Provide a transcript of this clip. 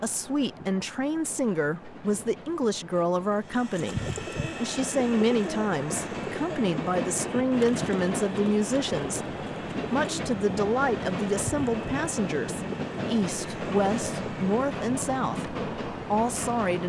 A sweet and trained singer was the English girl of our company. She sang many times, accompanied by the stringed instruments of the musicians, much to the delight of the assembled passengers, east, west, north, and south, all sorry to